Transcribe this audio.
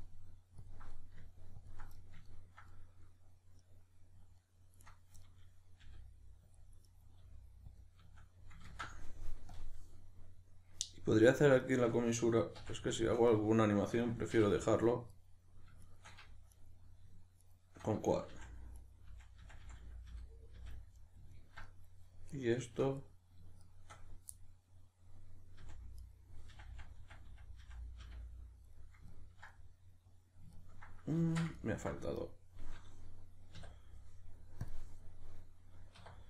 Podría hacer aquí la comisura, es que si hago alguna animación prefiero dejarlo con quad. Y esto me ha faltado.